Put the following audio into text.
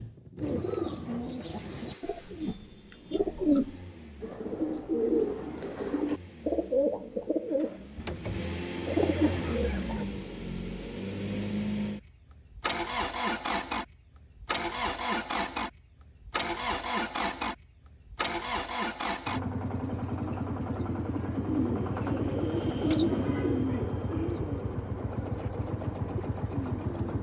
(no speech)